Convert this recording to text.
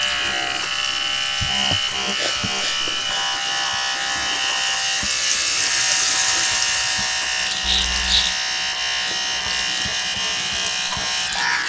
(no speech)